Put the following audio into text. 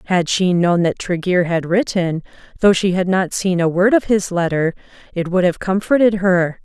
Had she known that Tregear had written, though she had not seen a word of his letter, it would have comforted her.